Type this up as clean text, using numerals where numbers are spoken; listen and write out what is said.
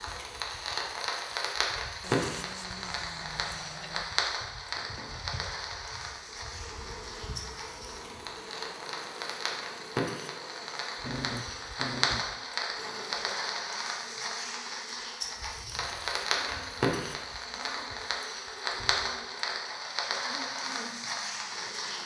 (no speech)